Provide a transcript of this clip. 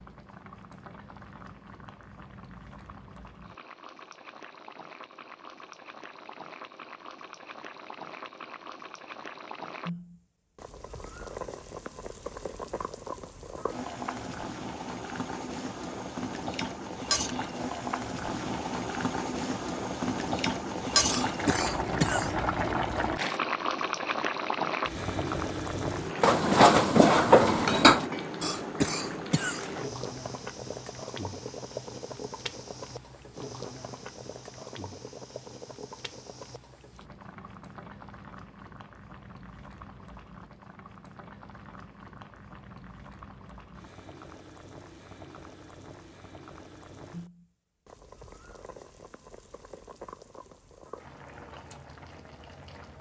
(no speech)